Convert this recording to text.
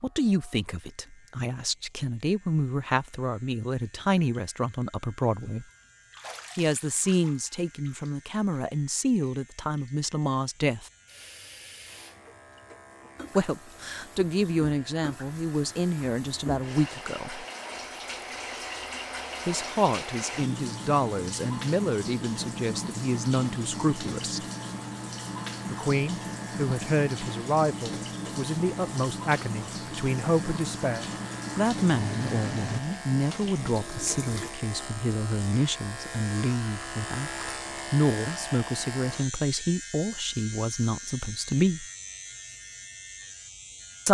"What do you think of it?" I asked Kennedy when we were half through our meal at a tiny restaurant on Upper Broadway. "He has the scenes taken from the camera and sealed at the time of Miss Lamar's death. Well, to give you an example, he was in here just about a week ago." His heart is in his dollars, and Millard even suggests that he is none too scrupulous. The Queen, who had heard of his arrival, was in the utmost agony between hope and despair. That man or woman never would drop a cigarette case with his or her initials and leave without, nor smoke a cigarette in a place he or she was not supposed to be.